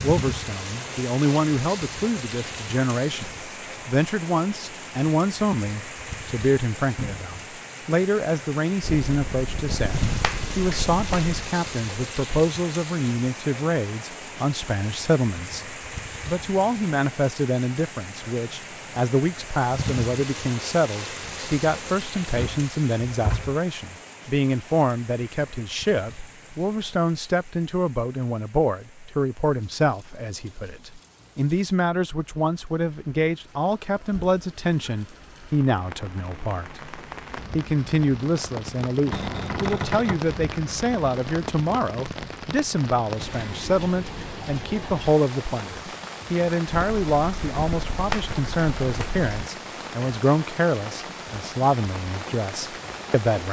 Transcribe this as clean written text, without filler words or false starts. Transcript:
Wolverstone, the only one who held the clue to this degeneration, ventured once, and once only, to beard him frankly about it. Later, as the rainy season approached its end, he was sought by his captains with proposals of remunerative raids on Spanish settlements. But to all he manifested an indifference which, as the weeks passed and the weather became settled, begot first impatience and then exasperation. Being informed that he kept his ship, Wolverstone stepped into a boat and went aboard, to report himself, as he put it. In these matters which once would have engaged all Captain Blood's attention, he now took no part. He continued listless and aloof. "We will tell you that they can sail out of here tomorrow, disembowel a Spanish settlement, and keep the whole of the plunder." He had entirely lost the almost foppish concern for his appearance, and was grown careless and slovenly in his dress. A bad